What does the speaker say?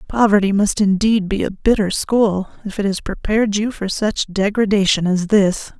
Poverty must indeed be a bitter school, if it has prepared you for such degradation as this.